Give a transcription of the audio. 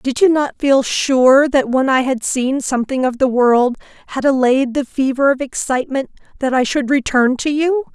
Did you not feel sure that when I had seen something of the world, had allayed the fever of excitement, that I should return to you?